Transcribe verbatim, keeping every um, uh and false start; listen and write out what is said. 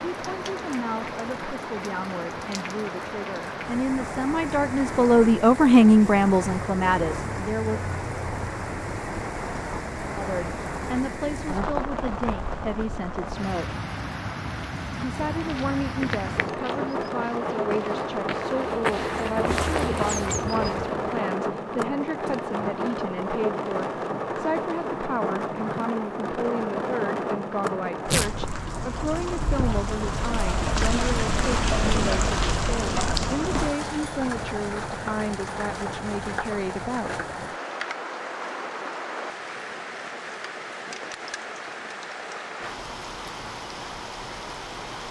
He pointed the mouth of the pistol downward and drew the trigger. And in the semi-darkness below the overhanging brambles and clematis, there were covered, and the place was filled with a dank, heavy-scented smoke. He sat at a worm-eaten desk, covered with files of waiter's checks so old that I was sure the bottom of one was for plans that Hendrik Hudson had eaten and paid for. Cypher had the power, in common with Napoleon the Third and Goggle-eyed Perch, of throwing a film over his eyes, rendering it opaque to the windows of the stage. In the days when furniture was defined as that which may be carried about.